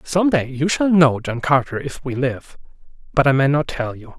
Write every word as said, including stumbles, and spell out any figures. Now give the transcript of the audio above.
Someday you shall know, John Carter, if we live, but I may not tell you.